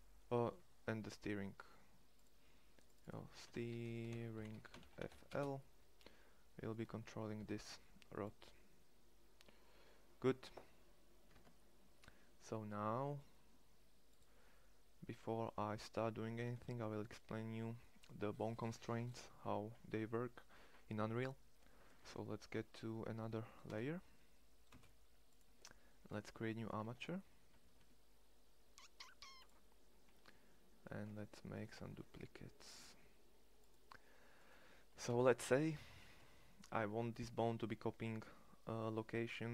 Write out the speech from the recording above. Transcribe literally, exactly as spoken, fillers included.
Oh, and the steering. Oh, steering F L will be controlling this rod. Good. So now, before I start doing anything, I will explain you the bone constraints, how they work in Unreal. So let's get to another layer. Let's create new armature. And let's make some duplicates. So let's say I want this bone to be copying a location